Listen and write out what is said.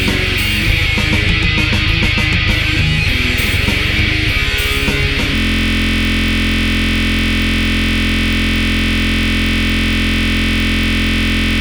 (no speech)